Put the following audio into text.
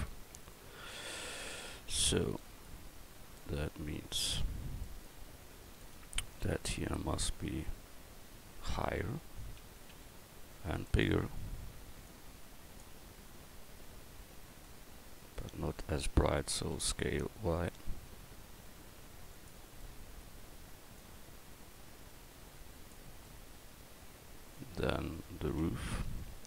So that means that here must be higher and bigger, but not as bright, so scale Y. Then the roof